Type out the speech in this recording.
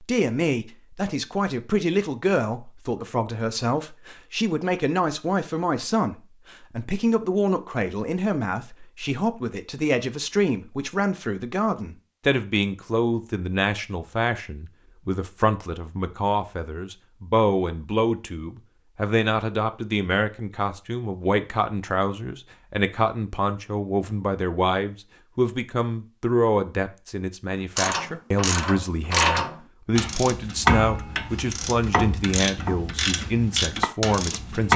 "Dear me, that is quite a pretty little girl," thought the frog to herself. "She would make a nice wife for my son." And picking up the walnut cradle in her mouth, she hopped with it to the edge of a stream which ran through the garden. Instead of being clothed in the national fashion, with a frontlet of macaw feathers, bow and blow tube, have they not adopted the American costume of white cotton trousers and a cotton poncho woven by their wives, who have become thorough adepts in its manufacture? Pale and grizzly hair, with his pointed snout, which is plunged into the ant hills whose insects form its principal